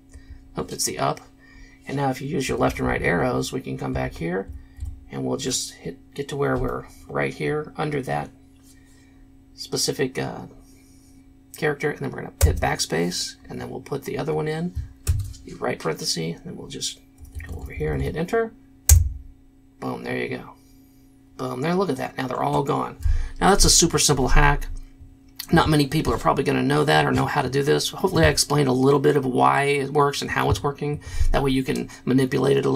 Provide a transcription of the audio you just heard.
Oops, it's the up. And now if you use your left and right arrows, we can come back here and we'll just get to where we're right here under that specific character, and then we're going to hit backspace, and then we'll put the other one in the right parenthesis, and then we'll just go over here and hit enter. Boom, there you go. Boom, there, look at that. Now they're all gone. Now that's a super simple hack. Not many people are probably going to know that or know how to do this. Hopefully I explained a little bit of why it works and how it's working. That way you can manipulate it a little